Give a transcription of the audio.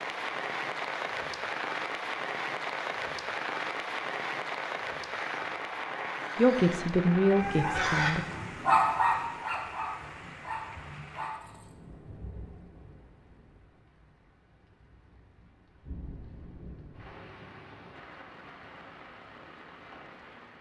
You'll give some big real gifts, Candy.